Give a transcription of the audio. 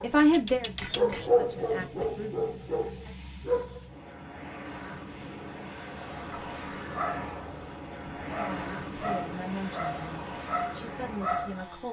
If I had dared to commit such an act of rudeness, disappeared and I mentioned her. She suddenly became a cold